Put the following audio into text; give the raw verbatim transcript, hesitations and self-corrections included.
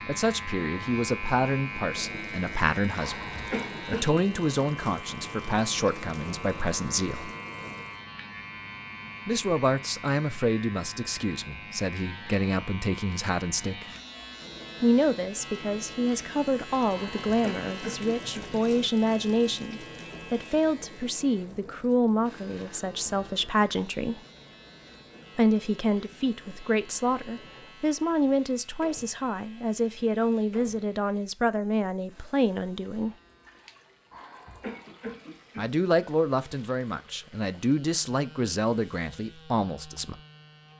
At such period he was a pattern parson and a pattern husband, atoning to his own conscience for past shortcomings by present zeal. "Miss Robarts, I am afraid you must excuse me," said he, getting up and taking his hat and stick. We know this because he has covered all with the glamour of his rich, boyish imagination that failed to perceive the cruel mockery of such selfish pageantry. And if he can defeat with great slaughter, his monument is twice as high as if he had only visited on his brother man a plain undoing. I do like Lord Lufton very much, and I do dislike Griselda Grantly almost as much.